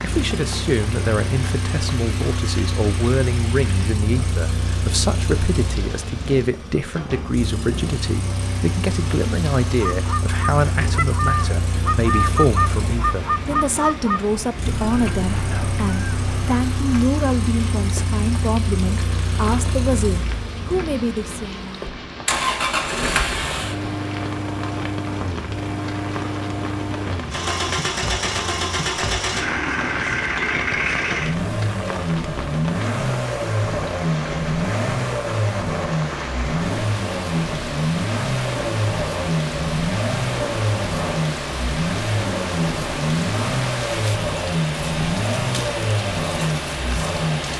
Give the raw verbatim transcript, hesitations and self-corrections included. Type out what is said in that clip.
We should assume that there are infinitesimal vortices or whirling rings in the ether of such rapidity as to give it different degrees of rigidity, we can get a glimmering idea of how an atom of matter may be formed from ether. Then the Sultan rose up to honour them and, thanking Nur al-Din for his kind compliment, asked the Wazir, "Who may be this young man?"